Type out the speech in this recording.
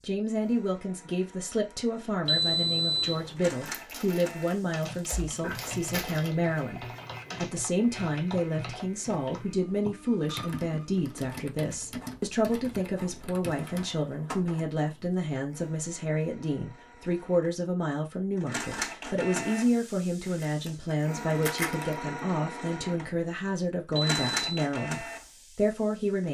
James Andy Wilkins gave the slip to a farmer by the name of George Biddle, who lived 1 mile from Cecil County, Maryland. At the same time, they left King Saul, who did many foolish and bad deeds after this. He was troubled to think of his poor wife and children, whom he had left in the hands of Mrs. Harriet Dean, 3/4 of a mile from Newmarket, but it was easier for him to imagine plans by which he could get them off than to incur the hazard of going back to Maryland. Therefore he remained